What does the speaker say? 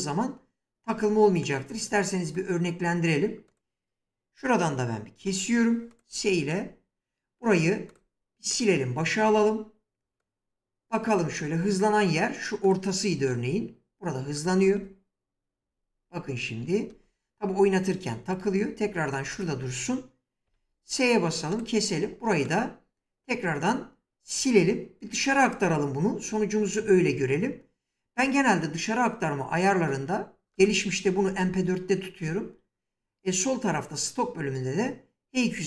zaman takılma olmayacaktır. İsterseniz bir örneklendirelim. Şuradan da ben bir kesiyorum. S ile burayı silelim. Başa alalım. Bakalım şöyle hızlanan yer şu ortasıydı örneğin. Burada hızlanıyor. Bakın şimdi. Tabi oynatırken takılıyor. Tekrardan şurada dursun. S'ye basalım. Keselim. Burayı da tekrardan silelim. Bir dışarı aktaralım bunu. Sonucumuzu öyle görelim. Ben genelde dışarı aktarma ayarlarında gelişmişte bunu MP4'te tutuyorum. Sol tarafta stok bölümünde de H200